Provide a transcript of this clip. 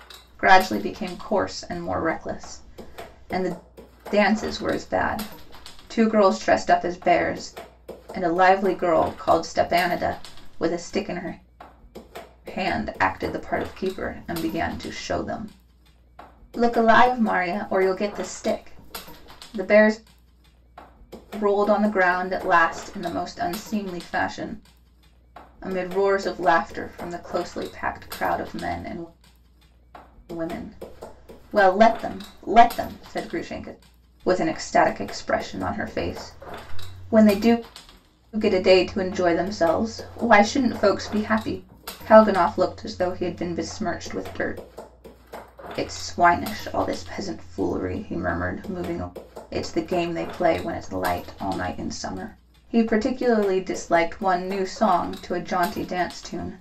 gradually became coarse and more reckless, and the dances were as bad. 2 girls dressed up as bears, and a lively girl called Stepanida, with a stick in her hand, acted the part of keeper and began to show them. "Look alive, Marya, or you'll get the stick." The bears rolled on the ground at last in the most unseemly fashion, amid roars of laughter from the closely packed crowd of men and women. "Well, let them, said Grushenka, with an ecstatic expression on her face. "When they do get a day to enjoy themselves, why shouldn't folks be happy?" Kalganov looked as though he had been besmirched with dirt. "It's swinish, all this peasant foolery," he murmured, moving away. "It's the game they play when it's light all night in summer." He particularly disliked one new song to a jaunty dance tune,